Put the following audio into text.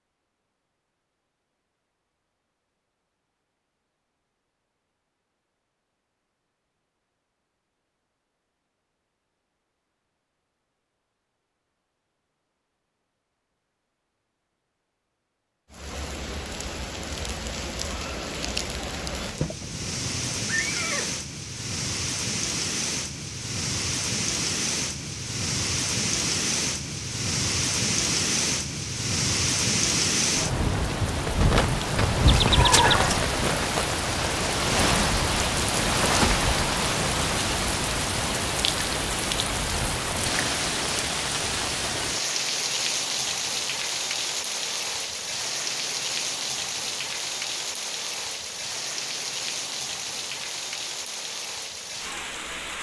(no speech)